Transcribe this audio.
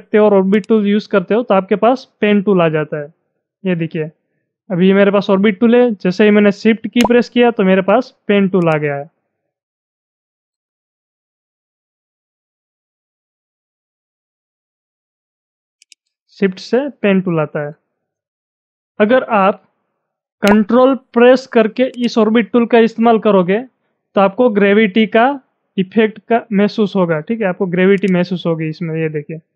करते हो और ऑर्बिट टूल यूज़ करते हो तो आपके पास पेन टूल आ जाता है। ये देखिए अभी मेरे पास ऑर्बिट टूल है, जैसे ही मैंने शिफ्ट की प्रेस किया तो मेरे पास पेन टूल आ गया है। शिफ्ट से पेन टूल आता है। अगर आप कंट्रोल प्रेस करके इस ऑर्बिट टूल का इस्तेमाल करोगे तो आपको ग्रेविटी का इफेक्ट का महसूस होगा। ठीक है, आपको ग्रेविटी महसूस होगी इसमें। ये देखिए